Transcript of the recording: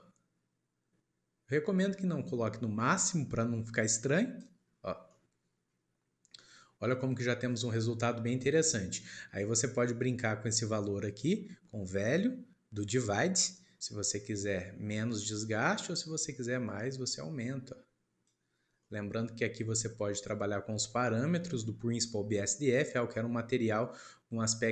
Recomendo que não coloque no máximo para não ficar estranho. Ó. Olha como que já temos um resultado bem interessante. Aí você pode brincar com esse valor aqui, com o velho do divide. Se você quiser menos desgaste ou se você quiser mais, você aumenta. Lembrando que aqui você pode trabalhar com os parâmetros do Principal BSDF, eu quero um material com um aspecto